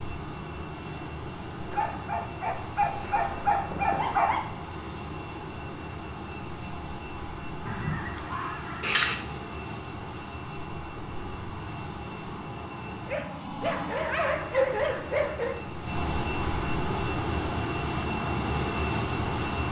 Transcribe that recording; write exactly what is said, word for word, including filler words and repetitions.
(no speech)